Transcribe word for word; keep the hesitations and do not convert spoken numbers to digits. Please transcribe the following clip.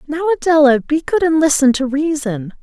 Now, Adela, be good and listen to reason.